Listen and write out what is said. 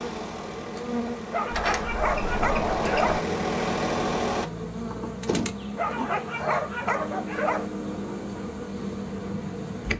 (no speech)